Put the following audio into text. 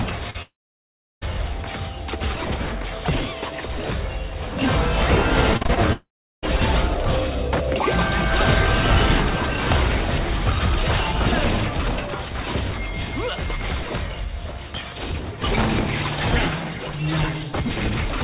(no speech)